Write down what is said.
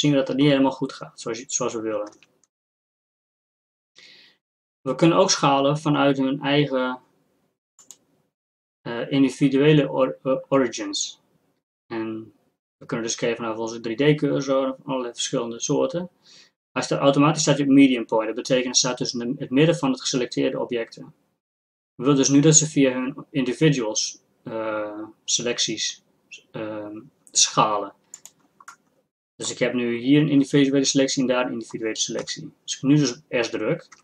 zien we dat het niet helemaal goed gaat, zoals we willen. We kunnen ook schalen vanuit hun eigen individuele origins. En we kunnen dus kijken vanaf onze 3D-cursor, allerlei verschillende soorten. Automatisch staat hij op medium point, dat betekent dat staat tussen het midden van het geselecteerde objecten. We willen dus nu dat ze via hun individuals selecties schalen. Dus ik heb nu hier een individuele selectie en daar een individuele selectie. Als ik nu dus op S druk,